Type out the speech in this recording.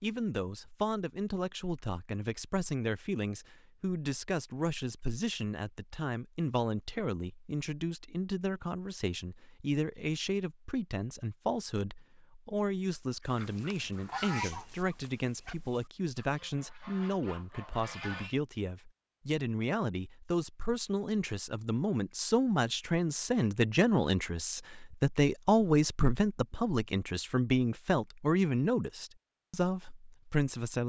Even those fond of intellectual talk and of expressing their feelings, who discussed Russia's position at the time, involuntarily introduced into their conversation either a shade of pretense and falsehood, or useless condemnation and anger directed against people accused of actions no one could possibly be guilty of. Yet in reality, those personal interests of the moment so much transcend the general interests that they always prevent the public interest from being felt or even noticed. Prince Vasily